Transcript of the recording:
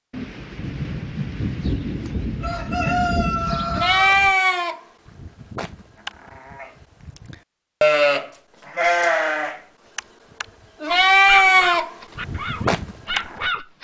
(no speech)